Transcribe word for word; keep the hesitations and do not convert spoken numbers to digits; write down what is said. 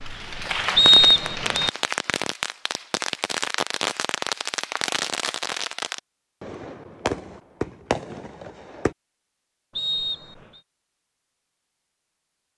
(no speech)